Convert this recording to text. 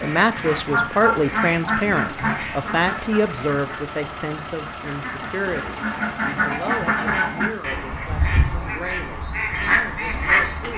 The mattress was partly transparent, a fact he observed with a sense of insecurity. Below it, a mirror reflected him grayly.